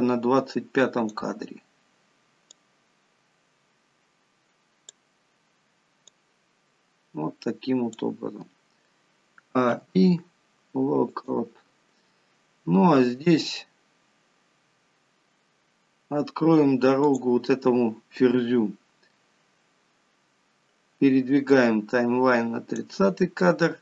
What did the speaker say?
на 25-м кадре. Вот таким вот образом. И локрот. Ну а здесь откроем дорогу вот этому ферзю. Передвигаем таймлайн на 30-й кадр.